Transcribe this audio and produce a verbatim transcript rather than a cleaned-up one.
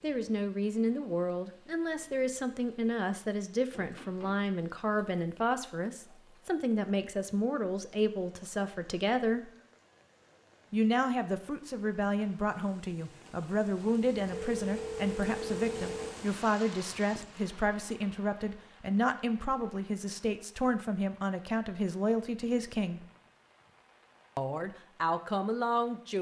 There is no reason in the world, unless there is something in us that is different from lime and carbon and phosphorus, something that makes us mortals able to suffer together. You now have the fruits of rebellion brought home to you, a brother wounded and a prisoner, and perhaps a victim, your father distressed, his privacy interrupted, and not improbably his estates torn from him on account of his loyalty to his king. Lord, I'll come along, Joe.